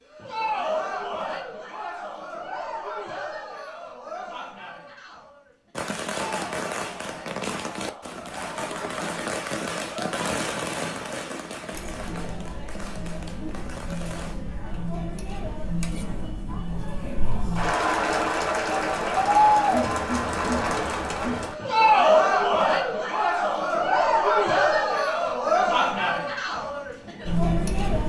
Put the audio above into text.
(no speech)